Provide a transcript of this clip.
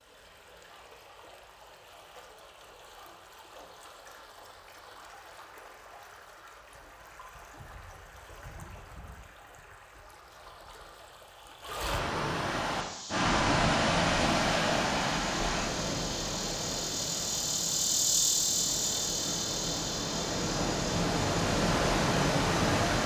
(no speech)